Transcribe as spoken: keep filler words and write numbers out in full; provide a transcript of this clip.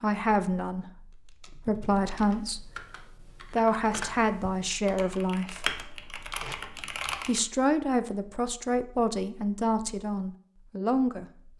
"I have none," replied Hans. "Thou hast had thy share of life." He strode over the prostrate body and darted on. "Longer,"